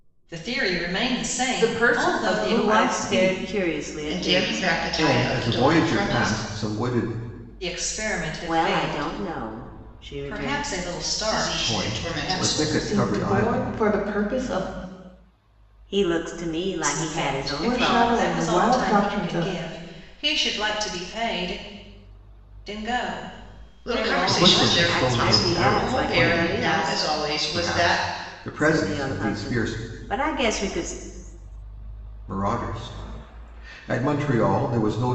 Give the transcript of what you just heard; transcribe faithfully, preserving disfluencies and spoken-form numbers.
The theory remained the same. The person of the light stared curiously at Jerry's back to As the Voyager passed, so what did... The experiment had Well, failed. I don't know. She Perhaps a little star. Let's take a covered island. For the purpose of... He looks to me like he had his own thoughts. That was all the time he could give. He should like to be paid. Didn't go. Little conversation was there for time. Aaron, as always, was that... The presence of these fierce... But I guess we could... Marauders. At Montreal, there was no